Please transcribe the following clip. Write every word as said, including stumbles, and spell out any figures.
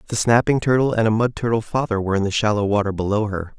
The snapping turtle and a mud turtle father were in the shallow water below her.